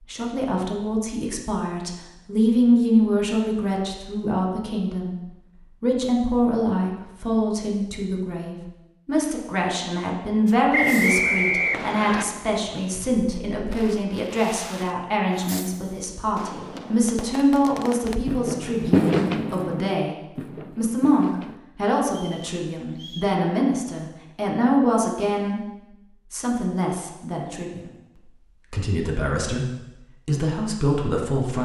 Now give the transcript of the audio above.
Shortly afterwards he expired, leaving universal regret throughout the kingdom. Rich and poor alike followed him to the grave. Mr. Gresham had been very indiscreet and had especially sinned in opposing the address without arrangements with his party. Mr. Turnbull was the people's tribune of the day. Mr. Monk had also been a tribune, then a minister, and now was again something less than a tribune. Continued the barrister. Is the house built with a full front